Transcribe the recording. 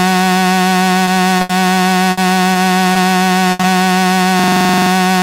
(no speech)